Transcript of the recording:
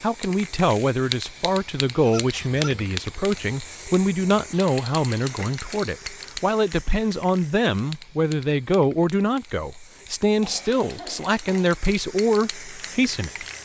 How can we tell whether it is far to the goal which humanity is approaching when we do not know how men are going toward it, while it depends on them whether they go or do not go, stand still, slacken their pace or hasten it?